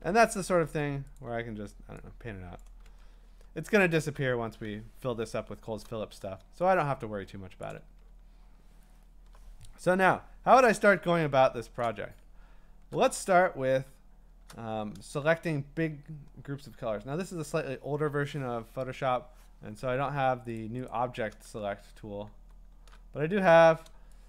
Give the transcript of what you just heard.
And that's the sort of thing where I can just, I don't know, pin it out. It's going to disappear once we fill this up with Coles Phillips stuff, so I don't have to worry too much about it. So now, how would I start going about this project? Well, let's start with selecting big groups of colors. Now this is a slightly older version of Photoshop, and so I don't have the new object select tool, but I do have